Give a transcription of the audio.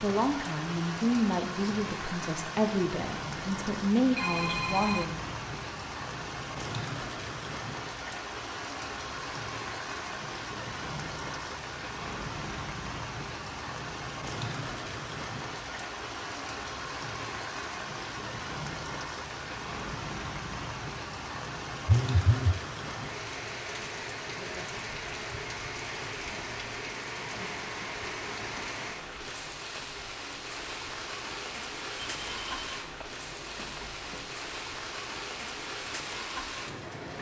For a long time the green knight visited the princess every day and spent many hours wandering with her.